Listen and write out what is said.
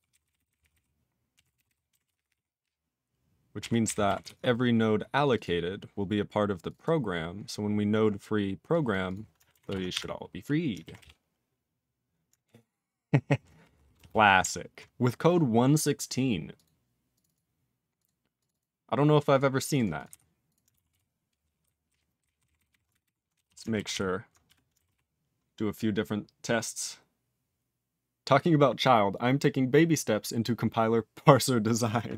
which means that every node allocated will be a part of the program. So when we node free program, those should all be freed. Classic. With code 116. I don't know if I've ever seen that. Let's make sure. Do a few different tests. Talking about child, I'm taking baby steps into compiler parser design.